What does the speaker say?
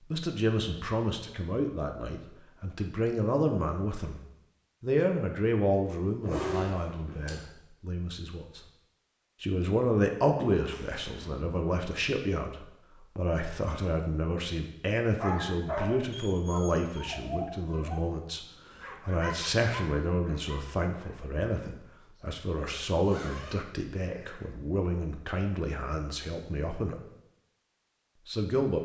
Mr. Jamieson promised to come out that night, and to bring another man with him. There, in a grey-walled room on a high iron bed, lay Mrs. Watson. She was one of the ugliest vessels that ever left a shipyard, but I thought I had never seen anything so beautiful in my life as she looked in those moments, and I had certainly never been so thankful for anything as for her solid and dirty deck, when willing and kindly hands helped me up on it. Sir Gilbert